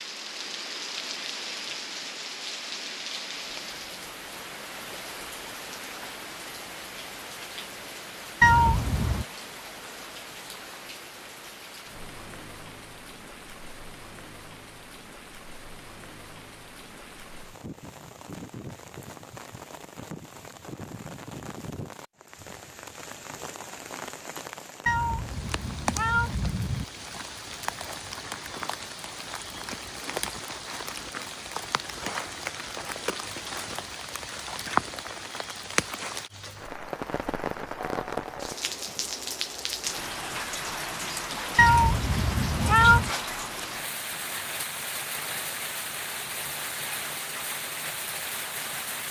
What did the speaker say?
(no speech)